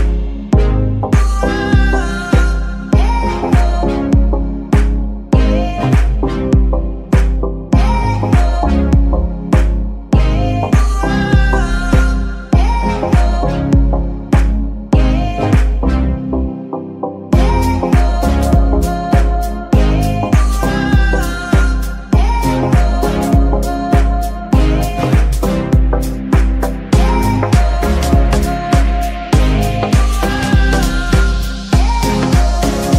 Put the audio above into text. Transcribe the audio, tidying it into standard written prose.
(no speech)